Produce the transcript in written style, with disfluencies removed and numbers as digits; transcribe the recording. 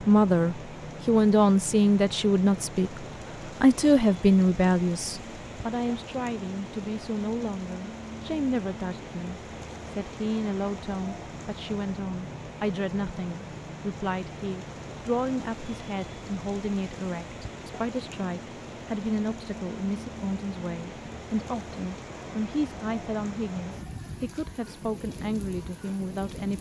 Mother, he went on, seeing that she would not speak, I too have been rebellious, but I am striving to be so no longer. Shame never touched me, said he in a low tone, but she went on. I dread nothing, replied he, drawing up his head and holding it erect. Spider Strike had been an obstacle in Mr. Thornton's way, and often, when his eye fell on Higgins, he could have spoken angrily to him without any